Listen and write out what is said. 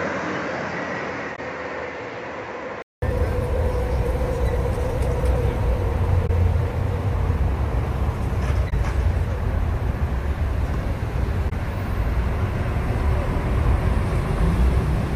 (no speech)